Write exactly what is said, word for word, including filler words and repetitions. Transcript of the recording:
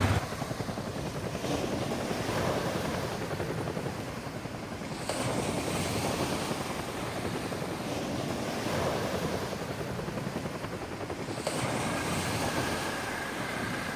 (no speech)